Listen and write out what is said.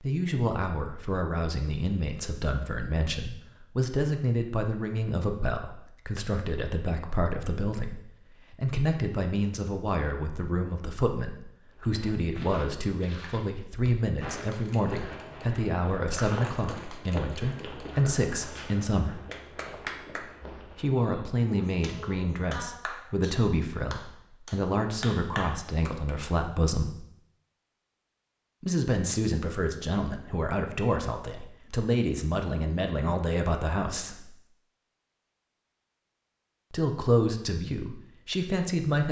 The usual hour for arousing the inmates of Dunfern Mansion was designated by the ringing of a bell, constructed at the back part of the building, and connected by means of a wire with the room of the footman, whose duty it was to ring fully 3 minutes every morning at the hour of 7 o'clock in winter and 6 in summer. He wore a plainly made green dress with a Toby frill, and a large silver cross dangled on her flat bosom. "Mrs. Bensusan prefers gentlemen who are out of doors all day to ladies muddling and meddling all day about the house." Till closed to view, she fancied might